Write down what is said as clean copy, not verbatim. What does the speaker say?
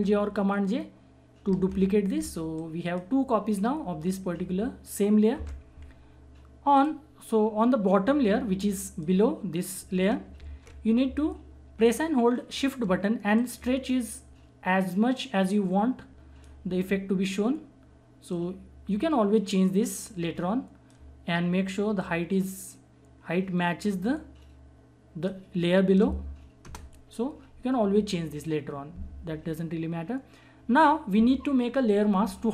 or command J to duplicate this. So we have 2 copies now of this particular same layer. So on the bottom layer, which is below this layer, you need to press and hold Shift button and stretch is as much as you want the effect to be shown. So you can always change this later on and make sure the height matches the layer below. So you can always change this later on, that doesn't really matter. Now we need to make a layer mask to